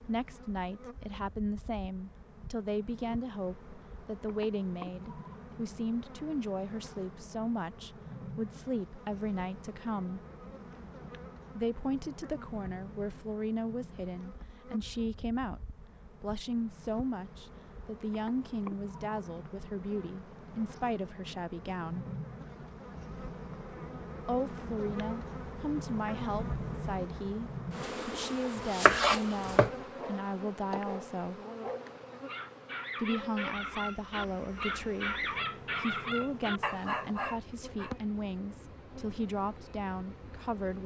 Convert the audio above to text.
Next night it happened the same, till they began to hope that the waiting maid, who seemed to enjoy her sleep so much, would sleep every night to come. They pointed to the corner where Florina was hidden, and she came out, blushing so much that the young king was dazzled with her beauty, in spite of her shabby gown. "Oh, Florina, come to my help," sighed he. "If she is dead, I know, and I will die also." To be hung outside the hollow of the tree, he flew against them and cut his feet and wings, till he dropped down, covered